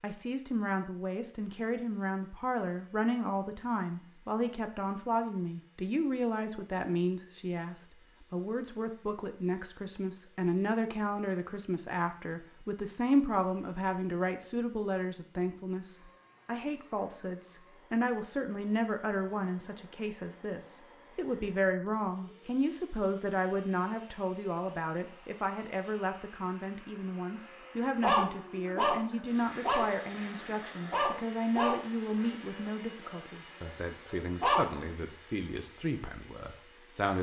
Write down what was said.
I seized him round the waist and carried him round the parlor, running all the time, while he kept on flogging me. "Do you realize what that means?" she asked. "A Wordsworth booklet next Christmas, and another calendar the Christmas after, with the same problem of having to write suitable letters of thankfulness. I hate falsehoods, and I will certainly never utter one in such a case as this. It would be very wrong. Can you suppose that I would not have told you all about it, if I had ever left the convent even once? You have nothing to fear, and you do not require any instruction, because I know that you will meet with no difficulty." I said, feeling suddenly that Celia's £3 worth sounded